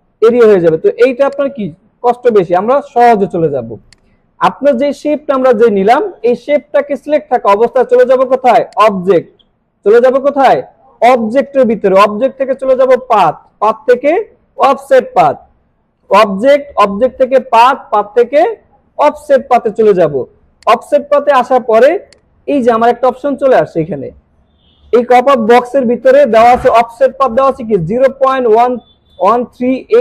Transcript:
Area হয়ে যাবে। তো এইটা আপনার কি কষ্ট বেশি, আমরা সহজে চলে যাব। আপনার যে শেপটা আমরা যে নিলাম এই শেপটাকে সিলেক্ট থাকা অবস্থায় চলে যাব কোথায়, অবজেক্ট, চলে যাব কোথায়, অবজেক্টের ভিতরে। অবজেক্ট থেকে চলে যাব পাথ, পাথ থেকে অফসেট পাথ, অবজেক্ট, অবজেক্ট থেকে পাথ, পাথ থেকে অফসেট পাথে চলে যাব। অফসেট পাথে আসার পরে এই যে আমার একটা অপশন চলে আসছে এখানে, এই পপআপ বক্সের ভিতরে দেওয়া আছে অফসেট পাথ দেওয়া আছে কি 0.138